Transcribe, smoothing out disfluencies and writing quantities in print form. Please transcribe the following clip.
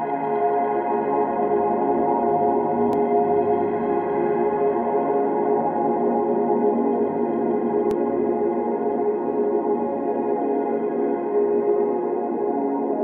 (no speech)